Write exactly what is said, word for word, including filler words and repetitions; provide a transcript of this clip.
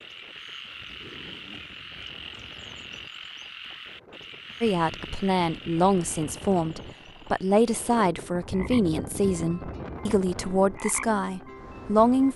Carry out a plan long since formed, but laid aside for a convenient season, eagerly toward the sky, longing